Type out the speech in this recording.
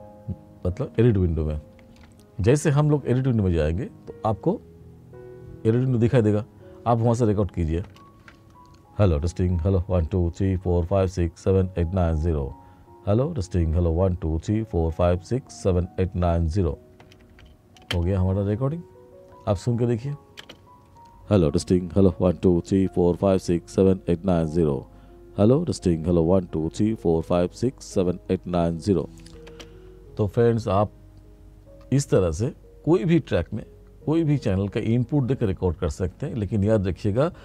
मतलब edit window में। जैसे हम लोग एडिट विंडो में जाएंगे तो आपको एडिट विंडो दिखाई देगा, आप वहाँ से रिकॉर्ड कीजिए। Hello testing, hello 1 2 3 4 5 6 7 8 9 0। Hello testing, hello 1 2 3 4 5 6 7 8 9 0। हो गया हमारा रिकॉर्डिंग, आप सुन के देखिए। Hello testing, hello 1 2 3 4 5 6 7 8 9 0। Hello testing, hello 1 2 3 4 5 6 7 8 9 0। तो फ्रेंड्स, आप इस तरह से कोई भी ट्रैक में कोई भी चैनल का इनपुट देकर रिकॉर्ड कर सकते हैं, लेकिन याद रखिएगा